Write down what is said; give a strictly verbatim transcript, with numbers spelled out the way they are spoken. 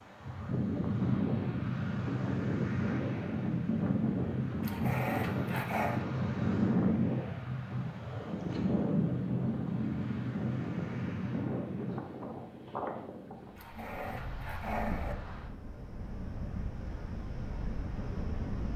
(no speech)